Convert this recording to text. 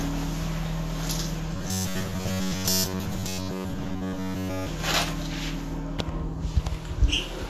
(no speech)